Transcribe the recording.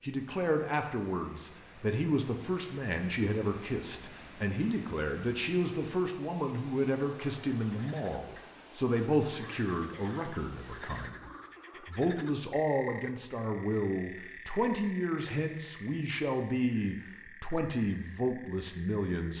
She declared afterwards that he was the first man she had ever kissed, and he declared that she was the first woman who had ever kissed him in the mall. So they both secured a record of a kind. Voteless all against our will, 20 years hence we shall be 20 voteless millions